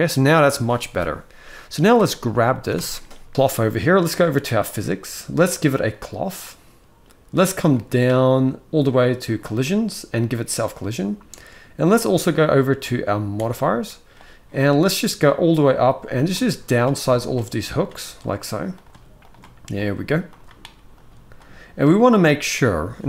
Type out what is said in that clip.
Yes, now that's much better. So now let's grab this cloth over here. Let's go over to our physics. Let's give it a cloth. Let's come down all the way to collisions and give it self collision. And let's also go over to our modifiers. And let's just go all the way up and just downsize all of these hooks like so. There we go. And we want to make sure,